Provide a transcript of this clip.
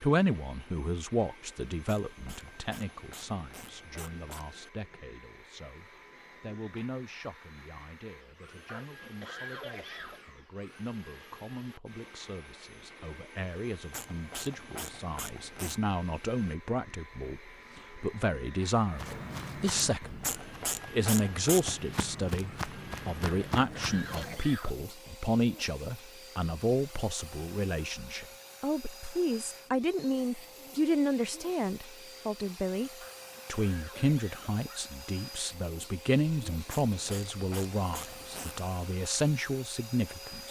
To anyone who has watched the development of technical science during the last decade or so, there will be no shock in the idea that a general consolidation of a great number of common public services over areas of considerable size is now not only practicable, but very desirable. This second is an exhaustive study of the reaction of people upon each other and of all possible relationships. Oh, but please, I didn't mean... You didn't understand, faltered Billy. Between kindred heights and deeps, those beginnings and promises will arise that are the essential significance